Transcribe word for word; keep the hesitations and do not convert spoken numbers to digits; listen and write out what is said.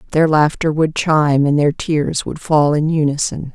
Their laughter would chime and their tears would fall in unison.